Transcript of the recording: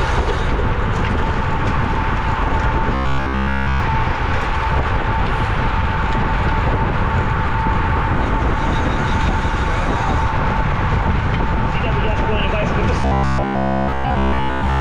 (no speech)